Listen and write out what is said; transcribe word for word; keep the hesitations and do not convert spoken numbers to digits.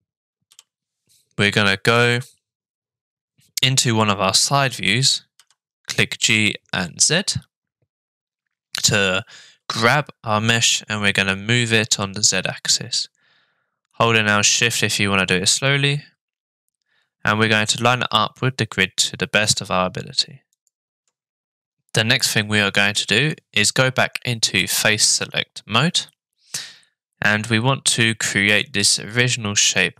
we're going to go into one of our side views, click G and Z to grab our mesh, and we're going to move it on the Z axis. Holding down Shift if you want to do it slowly, and we're going to line it up with the grid to the best of our ability. The next thing we are going to do is go back into face select mode, and we want to create this original shape